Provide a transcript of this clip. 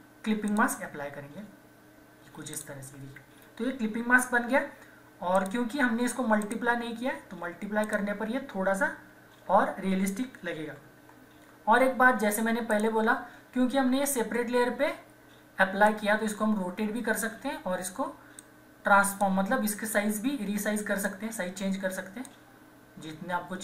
Clipping mask apply करेंगे कुछ इस तरह से। देखिए तो ये क्लिपिंग मास्क बन गया, और क्योंकि हमने इसको मल्टीप्लाई नहीं किया तो मल्टीप्लाई करने पर ये थोड़ा सा और रियलिस्टिक लगेगा। और एक बात, जैसे मैंने पहले बोला, क्योंकि हमने ये सेपरेट लेयर पे अप्लाई किया तो इसको हम रोटेट भी कर सकते हैं और इसको ट्रांसफॉर्म मतलब इसके साइज भी रीसाइज कर सकते हैं, साइज चेंज कर सकते हैं जितने आपको